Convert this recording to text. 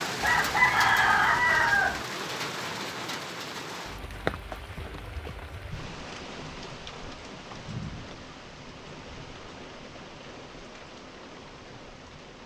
(no speech)